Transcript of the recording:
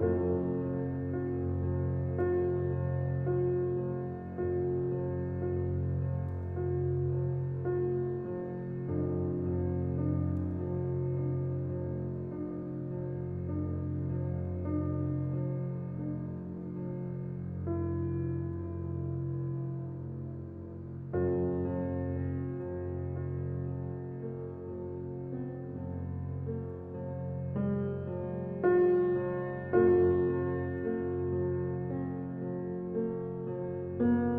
(no speech)